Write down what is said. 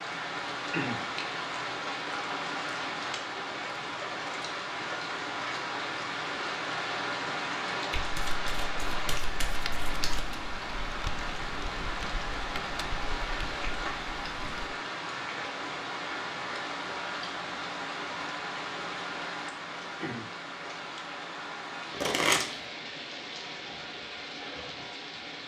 (no speech)